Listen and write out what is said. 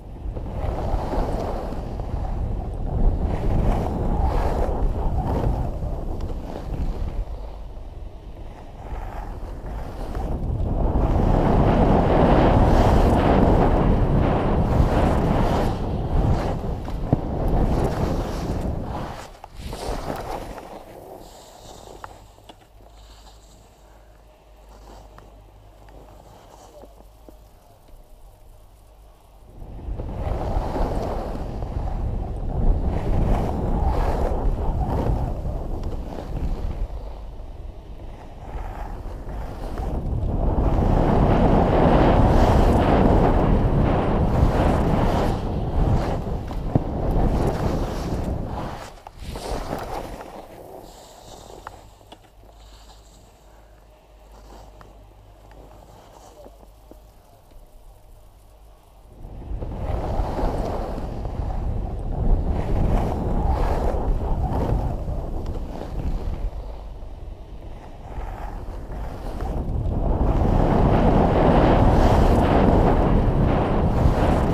(no speech)